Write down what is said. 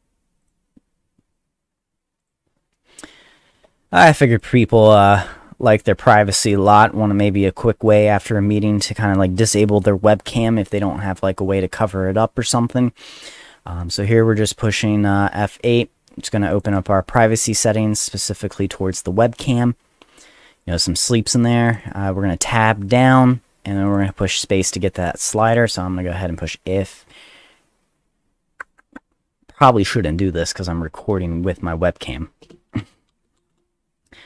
I figured people like their privacy a lot, want to maybe a quick way after a meeting to kind of like disable their webcam if they don't have like a way to cover it up or something. So here we're just pushing F8. It's going to open up our privacy settings specifically towards the webcam. You know, some sleeps in there. We're going to tab down, and then we're going to push space to get that slider. So I'm going to go ahead and push if. Probably shouldn't do this because I'm recording with my webcam.